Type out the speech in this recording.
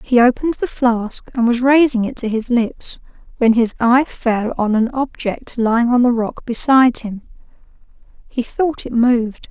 He opened the flask and was raising it to his lips, when his eye fell on an object lying on the rock beside him. He thought it moved,